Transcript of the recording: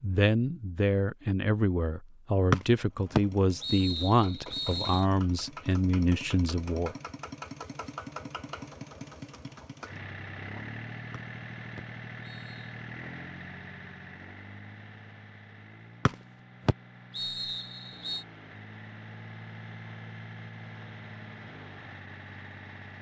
Then, there, and everywhere, our difficulty was the want of arms and munitions of war.